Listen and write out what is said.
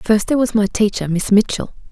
First there was my teacher, Miss Mitchell.